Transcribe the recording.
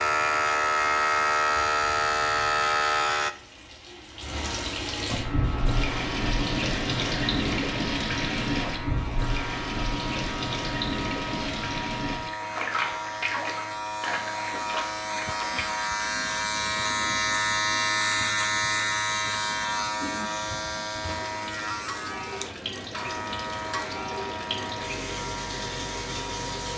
(no speech)